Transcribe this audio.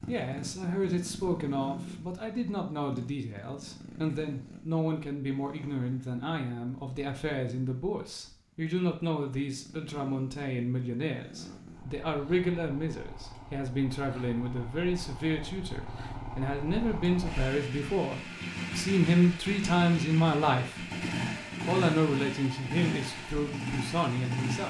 Yes, I heard it spoken of, but I did not know the details. And then, no one can be more ignorant than I am of the affairs in the Bourse. You do not know these ultramontane millionaires. They are regular misers. He has been traveling with a very severe tutor, and has never been to Paris before. I've seen him 3 times in my life. All I know relating to him is through Busoni and himself.